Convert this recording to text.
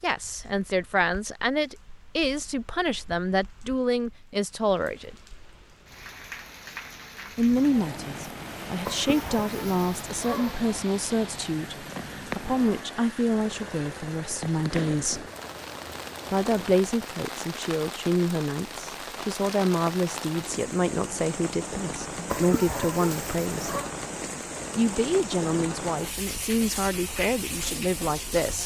Yes, answered Franz, and it is to punish them that dueling is tolerated. In many matters, I had shaped out at last a certain personal certitude, upon which I feel I shall go for the rest of my days. By their blazing coats and shields she knew her knights. She saw their marvellous deeds, yet might not say who did best, nor give to one praise. You be a gentleman's wife, and it seems hardly fair that you should live like this.